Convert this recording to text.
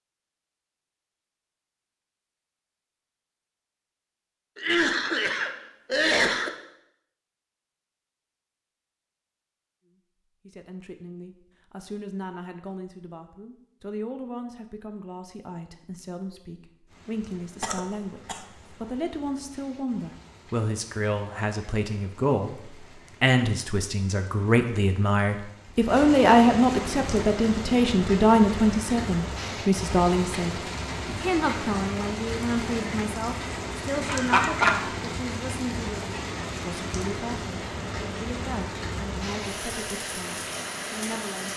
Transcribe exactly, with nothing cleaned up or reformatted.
he said entreatingly, as soon as Nana had gone into the bathroom, so the older ones have become glassy-eyed and seldom speak. Winking is the sign language, but the little ones still wonder. Well, his grill has a plating of gold, and his twistings are greatly admired. If only I had not accepted that invitation to dine at twenty-second, Missus Darling said. I can't help telling Wendy when I'm pleased with myself. Still, she would not put that, but she's listening to you. Was it really bad? It was really bad. I had never accepted this time. I never learned.